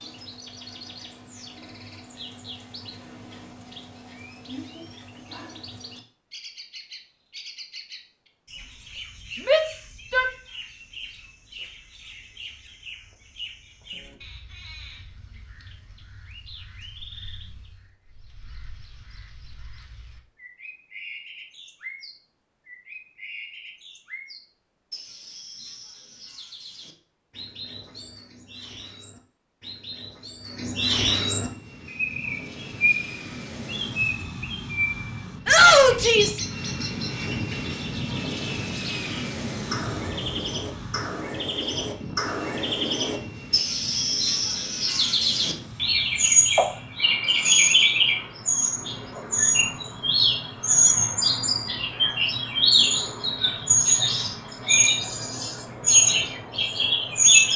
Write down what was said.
Oh, jeez!